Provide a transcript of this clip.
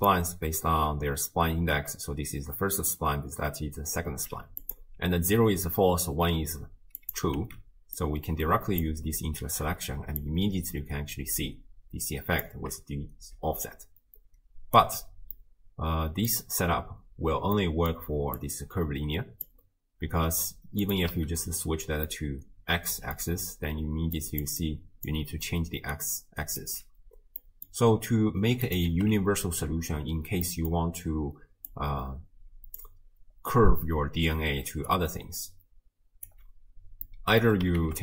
splines based on their spline index. So this is the first spline, that is the second spline. And then 0 is false, 1 is true. So we can directly use this into a selection, and immediately you can actually see DC effect with this offset. But this setup will only work for this curvilinear, because even if you just switch that to x-axis, then immediately you see you need to change the x-axis. So to make a universal solution, in case you want to curve your DNA to other things, either you